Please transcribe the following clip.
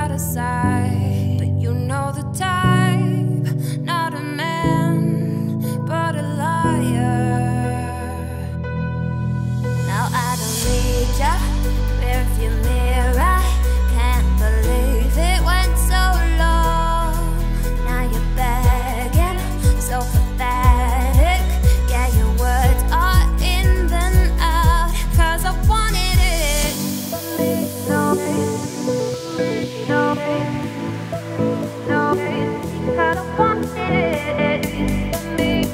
out of sight. But you know the type, not a man, but a liar. Now I don't need ya, rearview mirror. Can't believe it went so long. Now you're begging, so pathetic. Yeah, your words are in then out, 'cause I wanted it. No, no, no, 'cause I wanted it.